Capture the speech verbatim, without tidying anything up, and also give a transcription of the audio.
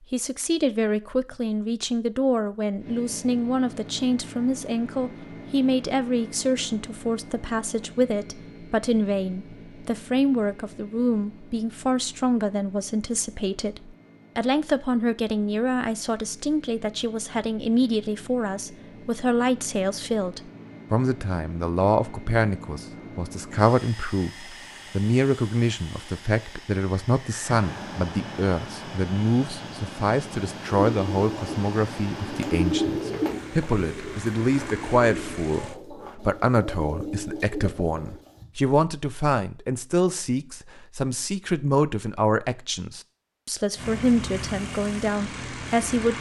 He succeeded very quickly in reaching the door when, loosening one of the chains from his ankle, he made every exertion to force the passage with it, but in vain, the framework of the room being far stronger than was anticipated. At length, upon her getting nearer, I saw distinctly that she was heading immediately for us, with her light sails filled. From the time the law of Copernicus was discovered and proved, the mere recognition of the fact that it was not the sun but the earth that moves sufficed to destroy the whole cosmography of the ancients. Hippolyte is at least a quiet fool, but Anatole is an active one. She wanted to find, and still seeks, some secret motive in our actions. Useless for him to attempt going down, as he would